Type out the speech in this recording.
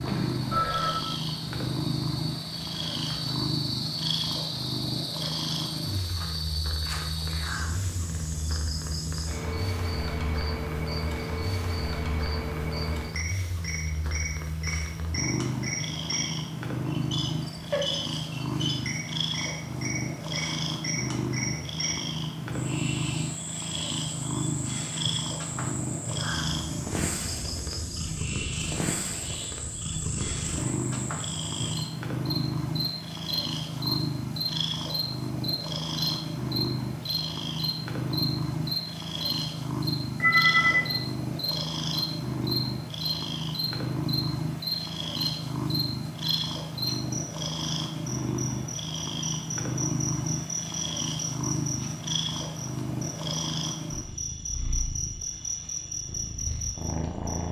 (no speech)